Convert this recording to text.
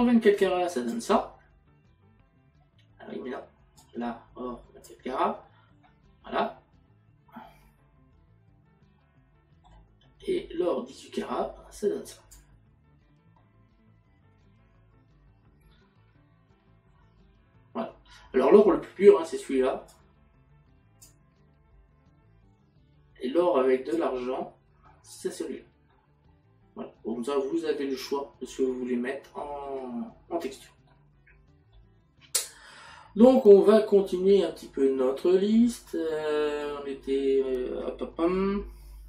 24 carats, ça donne ça. Ah oui, mais non. Là, oh, 24 carats. Voilà. Et l'or 18 carats, ça donne ça. Voilà. Alors l'or le plus pur, hein, c'est celui-là. Et l'or avec de l'argent, c'est celui-là. Voilà. Comme ça, vous avez le choix de ce que vous voulez mettre en texture. Donc, on va continuer un petit peu notre liste. On était...